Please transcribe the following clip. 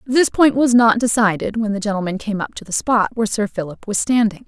This point was not decided when the gentleman came up to the spot where Sir Philip was standing.